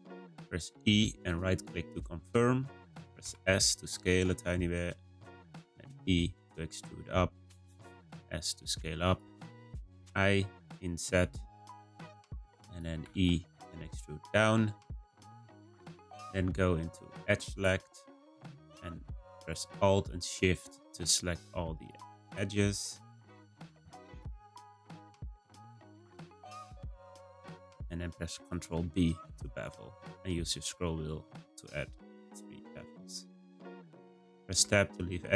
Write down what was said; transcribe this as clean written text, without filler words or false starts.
Press E and right click to confirm. Press S to scale a tiny bit. And E to extrude up. S to scale up. I inset. And then E and extrude down. Then go into edge select and press Alt and Shift to select all the edges. And then press Ctrl B to bevel and use your scroll wheel to add 3 bevels. Press Tab to leave